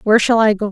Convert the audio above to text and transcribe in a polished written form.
Where shall I go?